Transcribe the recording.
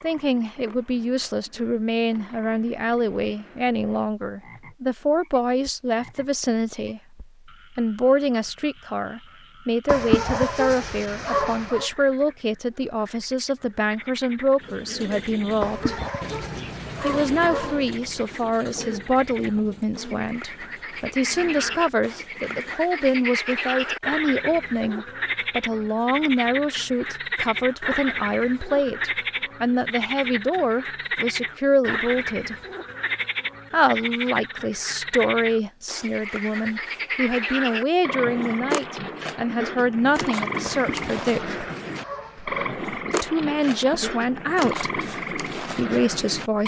Thinking it would be useless to remain around the alleyway any longer, the 4 boys left the vicinity and, boarding a streetcar, made their way to the thoroughfare upon which were located the offices of the bankers and brokers who had been robbed. He was now free so far as his bodily movements went, but he soon discovered that the coal bin was without any opening, but a long narrow chute covered with an iron plate, and that the heavy door was securely bolted. "A likely story," sneered the woman, who had been away during the night and had heard nothing of the search for Dick. "The 2 men just went out." He raised his voice